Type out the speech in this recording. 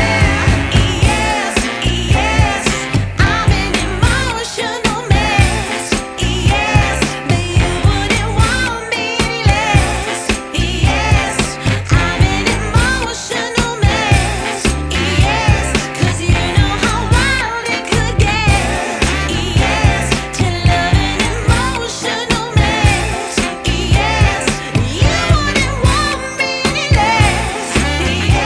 (no speech)